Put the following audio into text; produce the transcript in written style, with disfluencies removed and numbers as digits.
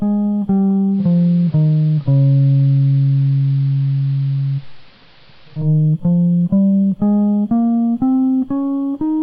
(no speech)